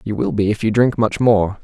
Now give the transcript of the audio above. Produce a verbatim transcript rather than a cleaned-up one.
You will be if you drink much more.